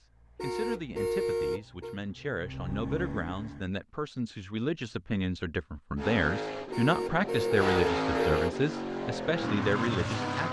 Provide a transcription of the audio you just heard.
Consider the antipathies which men cherish on no better grounds than that persons whose religious opinions are different from theirs do not practice their religious observances, especially their religious acts.